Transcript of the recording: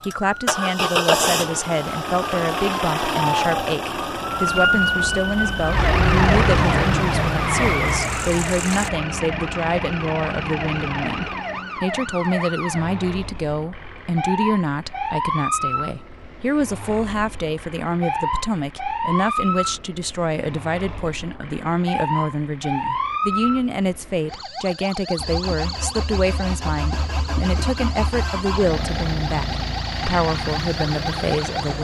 He clapped his hand to the left side of his head and felt there a big bump and a sharp ache. His weapons were still in his belt, and he knew that his injuries were not serious, but he heard nothing save the drive and roar of the wind and rain. Nature told me that it was my duty to go, and duty or not, I could not stay away. Here was a full half-day for the Army of the Potomac, enough in which to destroy a divided portion of the Army of Northern Virginia. The Union and its fate, gigantic as they were, slipped away from his mind, and it took an effort of the will to bring them back. Powerful had been the buffets of the